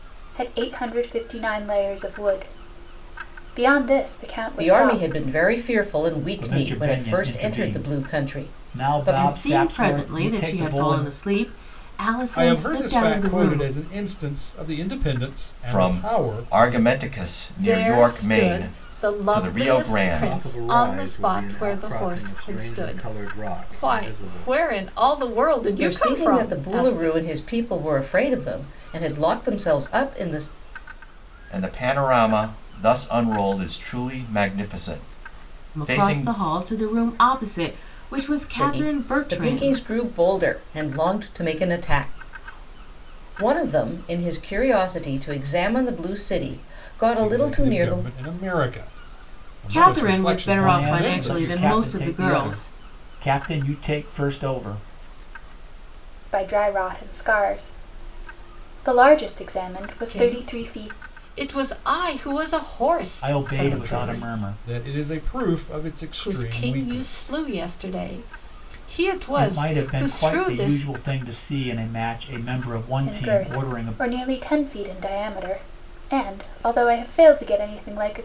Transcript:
had 859 layers of wood. Beyond this, the count was stopped. The army had been very fearful and weak-kneed when it first entered the Blue Country. But seeing presently that she had fallen asleep, Allison slipped out of the room. As an instance of the independence and from power. Argumenticus, near York, Maine, to the Rio Grande, prince on the spot where the horse had stood. Why, where in all the world did you come from? That the Boolooroo and his people were afraid of them and had locked themselves up in this. And the panorama thus unrolled is truly magnificent. Across the hall to the room opposite, which was Catherine Bertrand. The Pinkies grew bolder and longed to make an attack. One of them, in his curiosity to examine the Blue City, got a little too near them. In America. Catherine was better off financially than most of the girls. Captain, you take first over. By dry rot and scars. The largest examined was 33 feet. It was I who was a horse, I obeyed without a murmur. That it is a proof of its extreme weakness. Whose king you slew yesterday. He it was who threw this. It might have been quite the usual thing to see in a match a member of one team ordering a... or nearly 10 feet in diameter. And, although I have failed to get anything like a